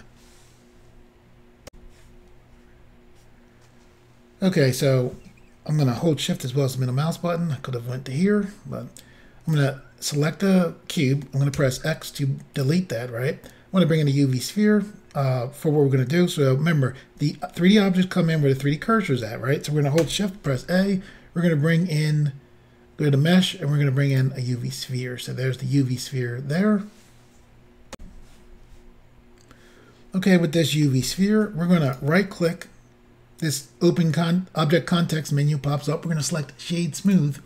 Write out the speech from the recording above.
Okay, so I'm going to hold shift as well as the middle mouse button. I could have went to here, but I'm going to select the cube. I'm going to press X to delete that, right? I'm going to bring in the UV sphere for what we're going to do. So remember, the 3D objects come in where the 3D cursor is at, right? So we're going to hold shift, press A. We're going to bring in, go to the mesh, and we're going to bring in a UV sphere. So there's the UV sphere there. Okay, with this UV sphere, we're going to right click. This open object context menu pops up. We're going to select shade smooth.